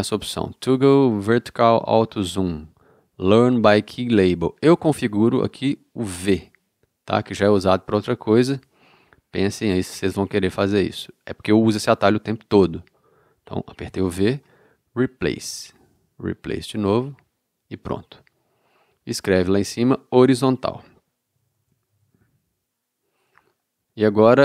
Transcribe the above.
essa opção. Toggle Vertical Auto Zoom. Learn by Key Label. Eu configuro aqui o V, tá? Que já é usado para outra coisa. Pensem aí se vocês vão querer fazer isso. É porque eu uso esse atalho o tempo todo. Então, apertei o V, Replace. Replace de novo e pronto. Escreve lá em cima, horizontal. E agora